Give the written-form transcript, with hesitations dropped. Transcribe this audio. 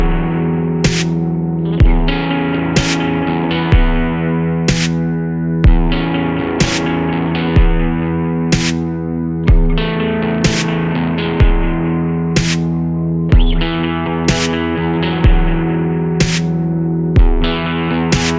(no speech)